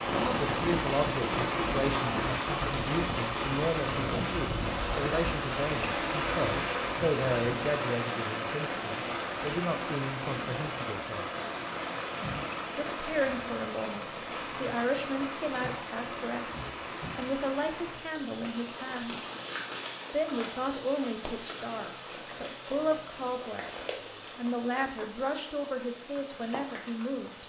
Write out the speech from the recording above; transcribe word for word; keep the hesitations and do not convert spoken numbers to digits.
The geological considerations are something gruesome to normal people too, the relations of danger, and so, though they are exaggerated in intensity, they do not seem incomprehensible to us. Disappearing for a moment, the Irishman came out half dressed, and with a lighted candle in his hand. The bin was not only pitch dark, but full of cobwebs, and the latter brushed over his face whenever he moved.